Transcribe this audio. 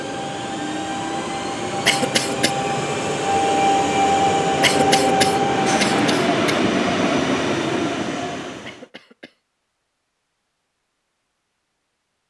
(no speech)